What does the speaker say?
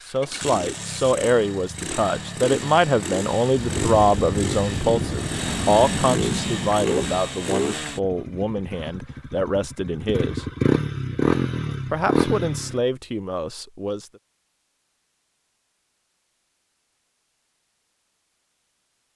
so slight, so airy was the touch, that it might have been only the throb of his own pulses, all consciously vital about the wonderful woman hand that rested in his. Perhaps what enslaved him most was the